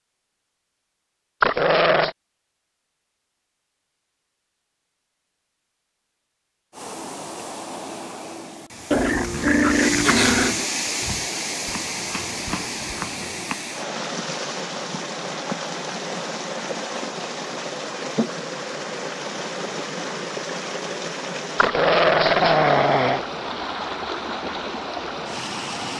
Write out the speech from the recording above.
(no speech)